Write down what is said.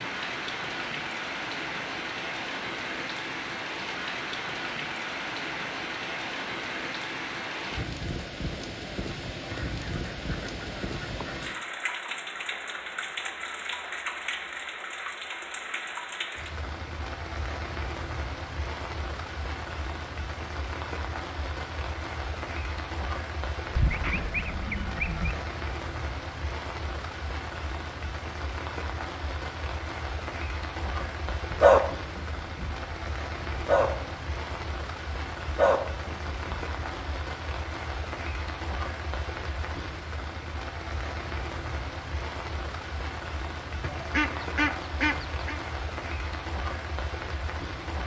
(no speech)